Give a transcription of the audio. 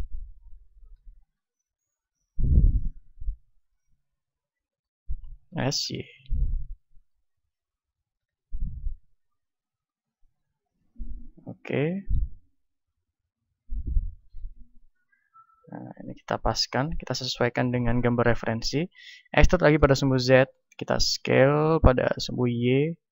Sì. Ok. Nah, ini kita paskan, kita sesuaikan dengan gambar referensi. Extrude lagi pada sumbu Z, kita scale pada sumbu Y,